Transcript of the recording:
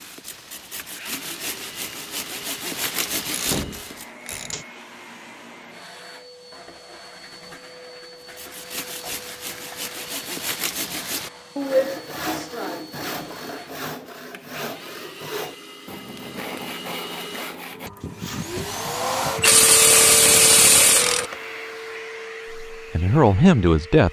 And hurl him to his death